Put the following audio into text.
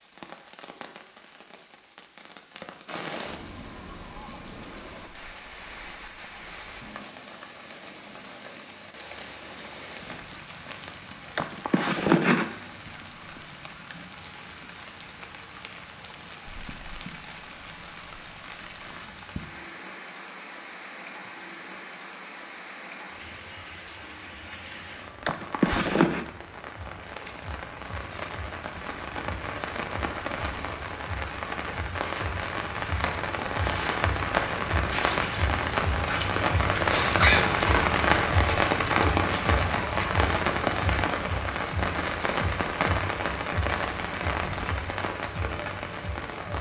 (no speech)